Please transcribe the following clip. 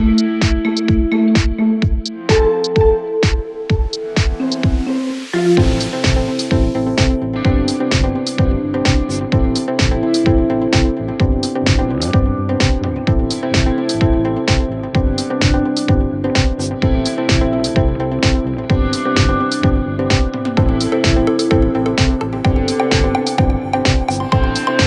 (no speech)